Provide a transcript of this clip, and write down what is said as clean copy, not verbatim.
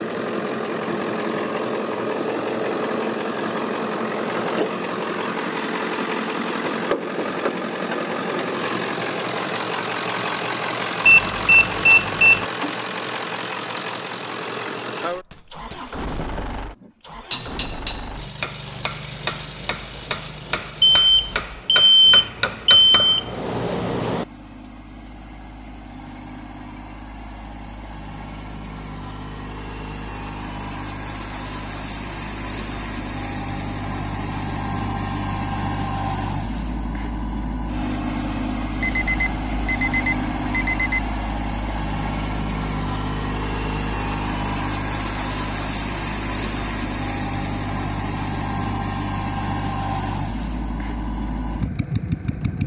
(no speech)